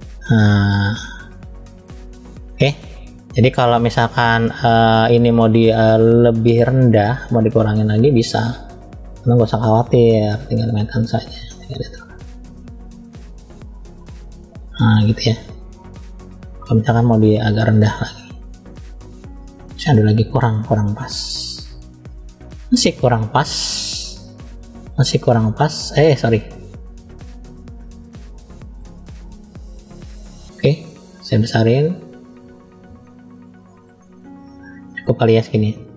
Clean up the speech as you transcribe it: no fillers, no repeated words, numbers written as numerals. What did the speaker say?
Oke. Jadi kalau misalkan ini mau di lebih rendah, mau dikurangin lagi bisa. Karena nggak usah khawatir, tinggal mainkan saja. Nah gitu ya. Kalau misalkan mau di agak rendah lagi, shadow lagi kurang pas. Masih kurang pas. Oke, saya besarin. Cukup kali ya segini.